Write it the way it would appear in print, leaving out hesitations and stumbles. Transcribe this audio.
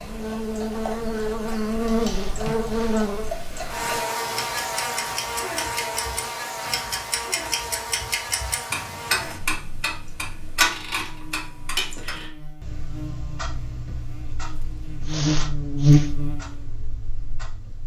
(no speech)